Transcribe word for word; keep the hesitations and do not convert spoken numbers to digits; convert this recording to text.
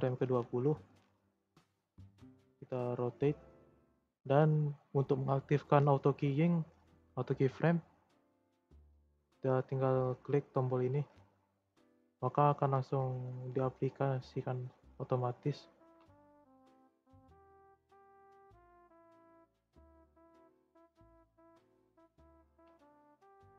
frame ke dua puluh, kita rotate, dan untuk mengaktifkan auto keying, auto keyframe, kita tinggal klik tombol ini, maka akan langsung diaplikasikan otomatis.